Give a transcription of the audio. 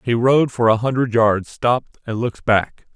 He rode for 100 yards, stopped, and looked back.